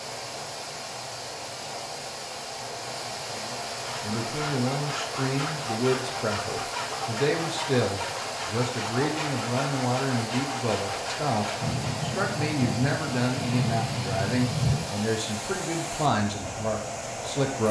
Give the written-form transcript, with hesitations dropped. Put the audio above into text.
In between the running stream, the woods crackled. The day was still. Just a grading of running water in a deep gully. Stop. Struck me you've never done any mountain driving, and there's some pretty good climbs in the park. Slick road.